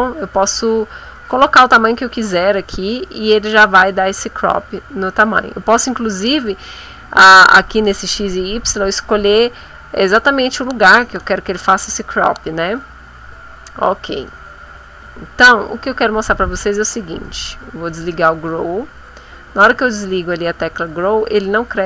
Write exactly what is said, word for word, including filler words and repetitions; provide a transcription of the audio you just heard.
Eu posso colocar o tamanho que eu quiser aqui e ele já vai dar esse crop no tamanho. Eu posso inclusive a, aqui nesse X e Y escolher exatamente o lugar que eu quero que ele faça esse crop, né? Ok. Então, o que eu quero mostrar para vocês é o seguinte. Eu vou desligar o Grow. Na hora que eu desligo ali a tecla Grow, ele não cresce